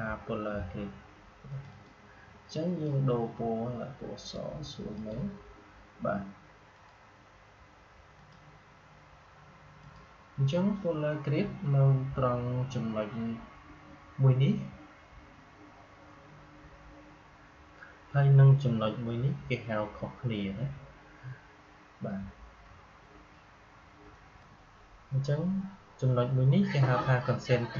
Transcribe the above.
polar គេចឹងយើងដូរពណ៌ពណ៌សស្រួលមែនបាទអញ្ចឹង polar grid នៅត្រង់ចំណុចមួយនេះហើយនឹងចំណុចមួយនេះគេហៅខុសគ្នាណាបាទអញ្ចឹងចំណុចមួយនេះគេហៅថា concentric